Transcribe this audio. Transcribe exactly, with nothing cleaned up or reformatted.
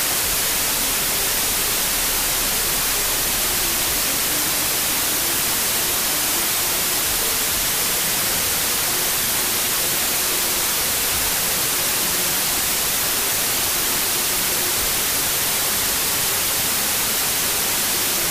(no speech)